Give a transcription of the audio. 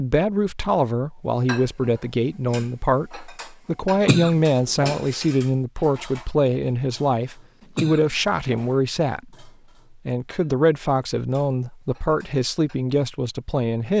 Bad Rufe Tolliver, while he whispered at the gate, knowing the part, the quiet young man silently seated in the porch would play in his life, he would have shot him where he sat. And could the Red Fox have known the part his sleeping guest was to play in his,